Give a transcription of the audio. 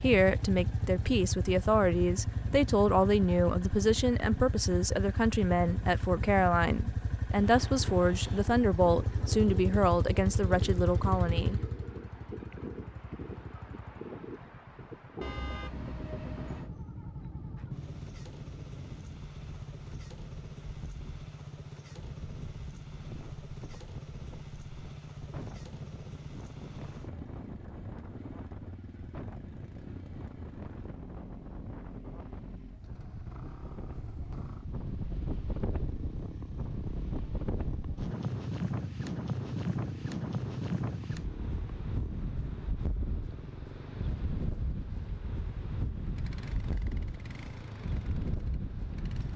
Here, to make their peace with the authorities, they told all they knew of the position and purposes of their countrymen at Fort Caroline, and thus was forged the thunderbolt soon to be hurled against the wretched little colony.